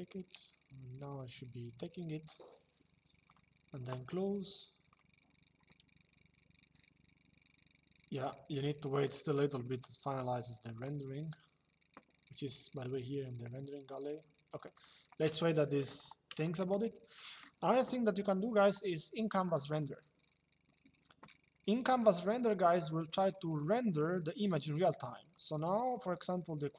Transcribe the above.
take it. Now I should be taking it, and then close. Yeah, you need to wait still a little bit. It finalizes the rendering, which is, by the way, here in the rendering gallery. Okay, let's wait that this thinks about it. Another thing that you can do, guys, is in-canvas render. In-canvas render, guys, will try to render the image in real time. So now, for example, the